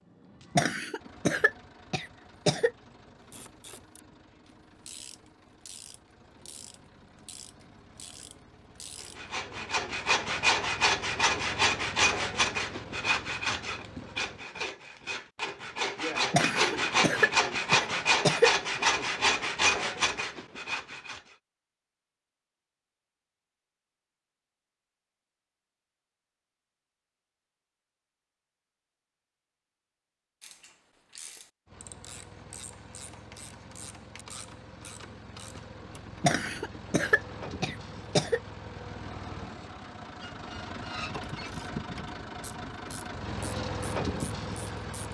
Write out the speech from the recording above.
(no speech)